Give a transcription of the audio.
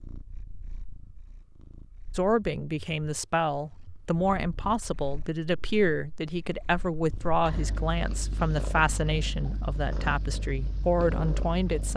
Absorbing became the spell, the more impossible did it appear that he could ever withdraw his glance from the fascination of that tapestry. Cord untwined itself